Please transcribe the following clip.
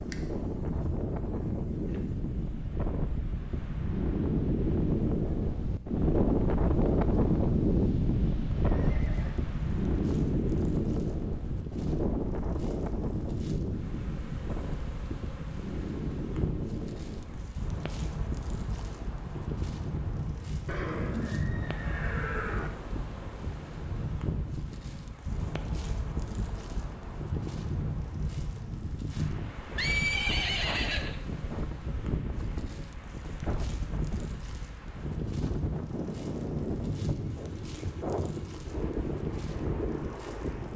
(no speech)